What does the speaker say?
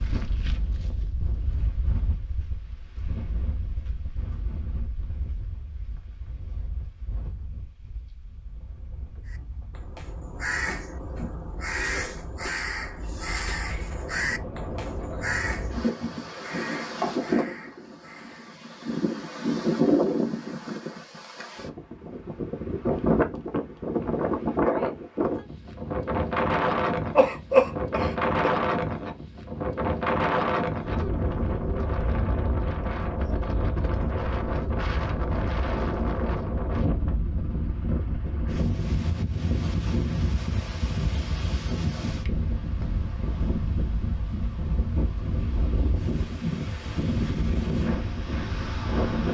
(no speech)